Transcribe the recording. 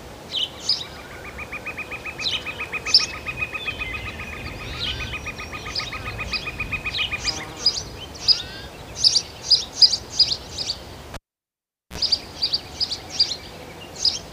(no speech)